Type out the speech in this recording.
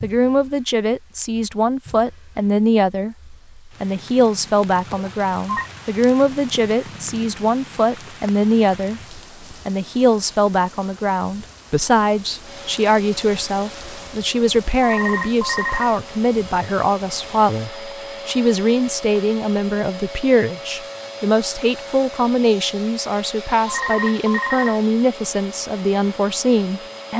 The groom of the gibbet seized one foot and then the other, and the heels fell back on the ground. The groom of the gibbet seized one foot and then the other, and the heels fell back on the ground. Besides, she argued to herself that she was repairing an abuse of power committed by her august father. She was reinstating a member of the peerage. The most hateful combinations are surpassed by the infernal munificence of the unforeseen.